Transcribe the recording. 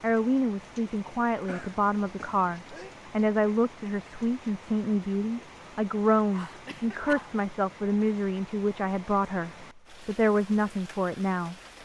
Arowena was sleeping quietly at the bottom of the car, and as I looked at her sweet and saintly beauty, I groaned and cursed myself for the misery into which I had brought her, but there was nothing for it now.